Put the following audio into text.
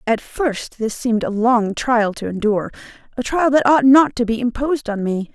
At first this seemed a long trial to endure, a trial that ought not to be imposed on me.